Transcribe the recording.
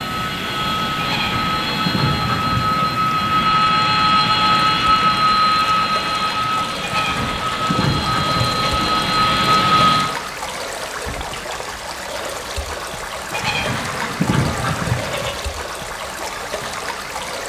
(no speech)